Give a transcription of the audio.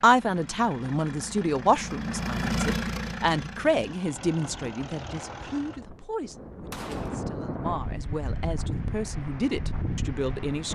I found a towel in one of the studio washrooms, I answered, and Craig has demonstrated that it is a clue to the poison which killed Stella Lamar as well as to the person who did it to build any